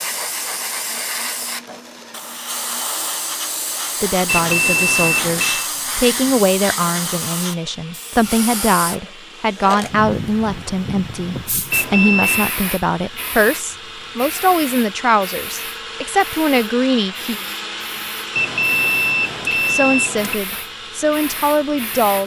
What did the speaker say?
The dead bodies of the soldiers, taking away their arms and ammunition. Something had died, had gone out and left him empty, and he must not think about it. Purse? Most always in the trousers, except when a greenie so insipid, so intolerably dull,